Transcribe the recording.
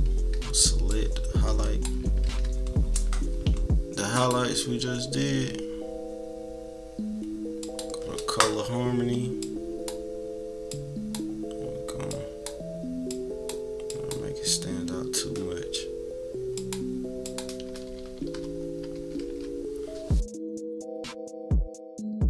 select highlight the highlights we just did. Go to color harmony. Don't make it stand out too much.